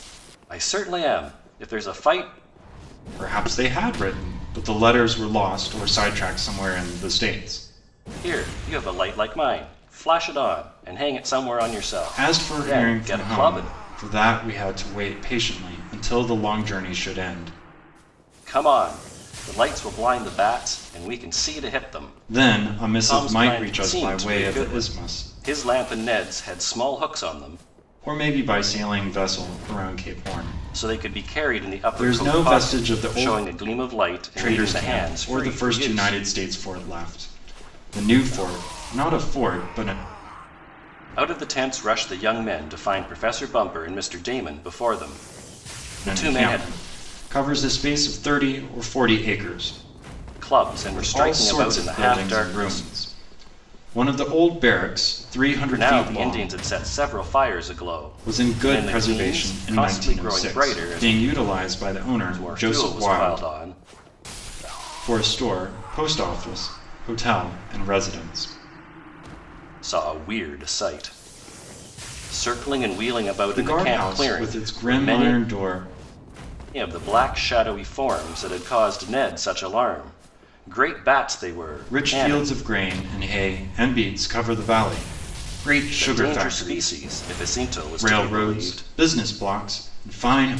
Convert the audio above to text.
I certainly am. If there's a fight... Perhaps they had written, but the letters were lost or sidetracked somewhere in the States. Here, you have a light like mine. Flash it on, and hang it somewhere on yourself. As for hearing from home, for that we had to wait patiently until the long journey should end. Come on. The lights will blind the bats, and we can see to hit them. Then, a missive might reach us by way of the isthmus. His lamp and Ned's had small hooks on them. Or maybe by sailing vessel around Cape Horn. So they could be carried in the upper There's no vestige of the old showing a gleam of light and traders' hands or the first United States fort left. The new fort, not a fort, but a... Out of the tents rushed the young men to find Professor Bumper and Mr. Damon before them. The two men had... covers a space of 30 or 40 acres. Clubs and were striking about in the half-darkness. One of the old barracks, 300 feet long, the Indians had set several fires aglow, was in good preservation in 1906, being utilized by the owner, Joseph Wild, for a store, post office, hotel, and residence. Saw a weird sight. Circling and wheeling about in the camp clearing, with its grim iron door, of the black shadowy forms that had caused Ned such alarm. Great bats they were. Rich fields of grain and hay and beets cover the valley. Great sugar factories, species, if Jacinto was railroads, business blocks, and fine